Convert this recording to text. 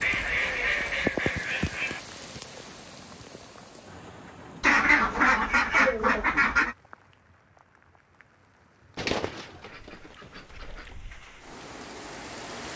(no speech)